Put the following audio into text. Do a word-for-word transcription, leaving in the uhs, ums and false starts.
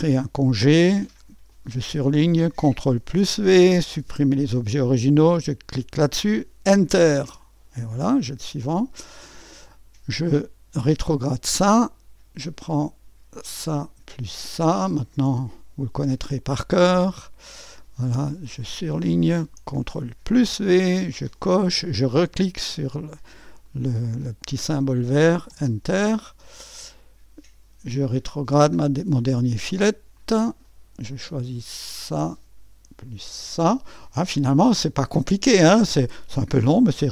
créer un congé, je surligne, contrôle plus V, supprimer les objets originaux, je clique là-dessus, Enter. Et voilà, j'ai le suivant. Je rétrograde ça, je prends ça plus ça, maintenant vous le connaîtrez par cœur. Voilà, je surligne, contrôle plus V, je coche, je reclique sur le, le, le petit symbole vert, Enter. Je rétrograde ma, mon dernier filet. Je choisis ça, plus ça. Ah, finalement, c'est pas compliqué, hein, c'est un peu long, mais c'est